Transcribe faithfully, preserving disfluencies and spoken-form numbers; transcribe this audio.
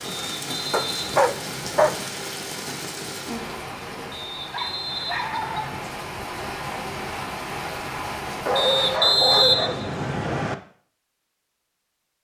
(no speech)